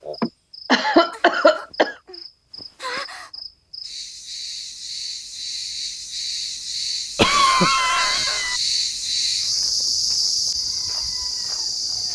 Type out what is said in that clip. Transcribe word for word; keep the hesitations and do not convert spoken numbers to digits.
(no speech)